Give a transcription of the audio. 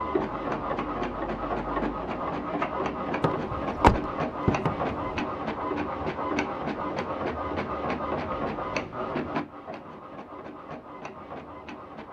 (no speech)